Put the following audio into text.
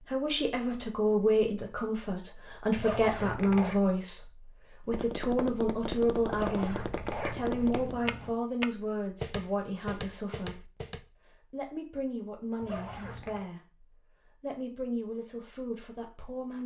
How was she ever to go away into comfort and forget that man's voice, with the tone of unutterable agony, telling more by far than his words of what he had to suffer? Let me bring you what money I can spare. Let me bring you a little food for that poor man